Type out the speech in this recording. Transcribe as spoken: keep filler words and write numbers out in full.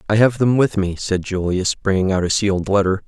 "I have them with me," said Julius, bringing out a sealed letter.